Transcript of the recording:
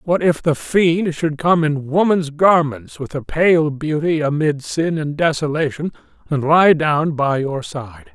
What if the fiend should come in woman's garments with a pale beauty amid sin and desolation, and lie down by your side?